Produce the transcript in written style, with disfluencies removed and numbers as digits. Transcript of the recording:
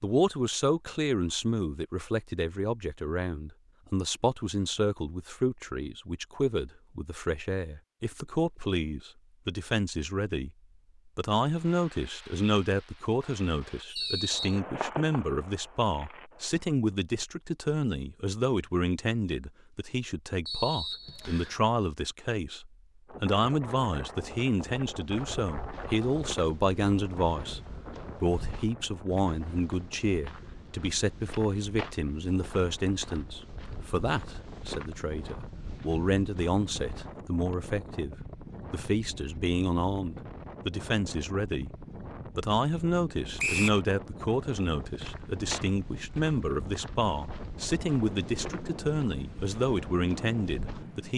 The water was so clear and smooth it reflected every object around, and the spot was encircled with fruit trees which quivered with the fresh air. If the court please, the defence is ready. But I have noticed, as no doubt the court has noticed, a distinguished member of this bar sitting with the district attorney as though it were intended that he should take part in the trial of this case, and I am advised that he intends to do so. He had also, by Gan's advice, brought heaps of wine and good cheer to be set before his victims in the first instance. For that, said the traitor, will render the onset the more effective, the feasters being unarmed. The defence is ready, but I have noticed, as no doubt the court has noticed, a distinguished member of this bar sitting with the district attorney as though it were intended that he